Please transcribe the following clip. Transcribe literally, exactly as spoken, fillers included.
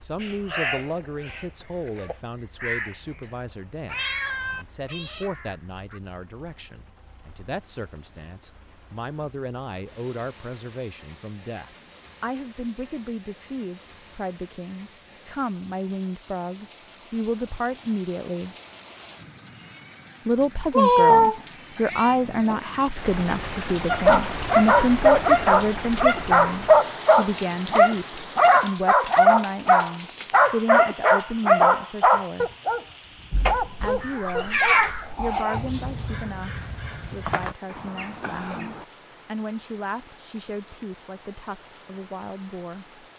Some news of the luggering Pitt's Hole had found its way to Supervisor Dance, and set him forth that night in our direction, and to that circumstance, my mother and I owed our preservation from death. I have been wickedly deceived, cried the king. Come, my winged frogs, we will depart immediately. Little peasant girl, your eyes are not half good enough to see the king. When the princess recovered from her swoon, she began to weep, and wept all night long, sitting at the open window of her tower. As you will, your bargains are cheap enough, replied Tarquina, laughing. And when she laughed, she showed teeth like the tusks of a wild boar.